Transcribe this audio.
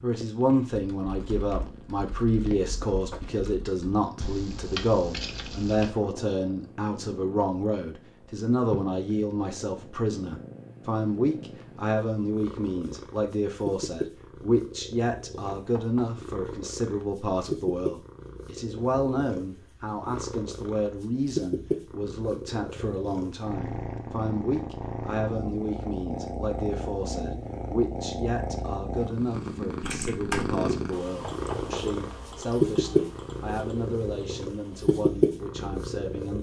For it is one thing when I give up my previous course because it does not lead to the goal, and therefore turn out of a wrong road. It is another when I yield myself a prisoner. If I am weak, I have only weak means, like the aforesaid, which yet are good enough for a considerable part of the world. It is well known how askance the word reason was looked at for a long time. If I am weak, I have only weak means, like the aforesaid, which yet are good enough for a considerable part of the world. Selfishly, I have another relation than to one which I am serving under.